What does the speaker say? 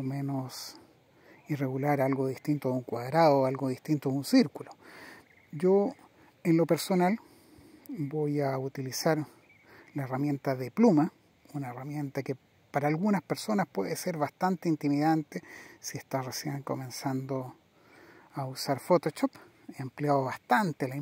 menos irregular, algo distinto a un cuadrado, algo distinto a un círculo. Yo, en lo personal, voy a utilizar la herramienta de pluma, una herramienta que para algunas personas puede ser bastante intimidante si está recién comenzando a usar Photoshop. He empleado bastante la